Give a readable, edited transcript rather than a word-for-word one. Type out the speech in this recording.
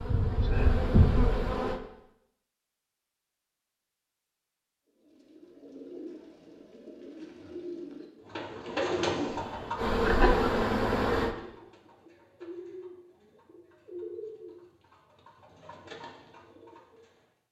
(no speech)